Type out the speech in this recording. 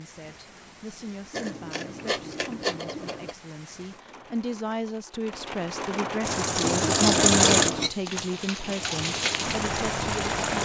said, "The Signor sympathizes with compliment Your Excellency, and desires us to express the regret we feel at not being ready to take his leave in person, but it has to be the